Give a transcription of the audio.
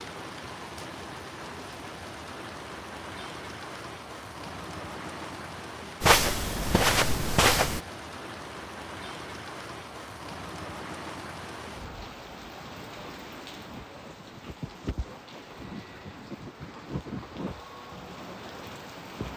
(no speech)